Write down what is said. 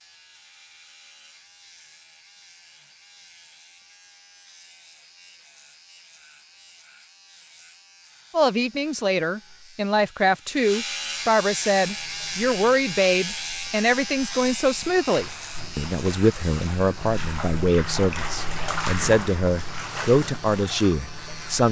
A couple of evenings later, in Lifecraft 2, Barbara said, "You're worried, babe, and everything's going so smoothly." That was with her in her apartment by way of service, and said to her, "Go to Ardashir, son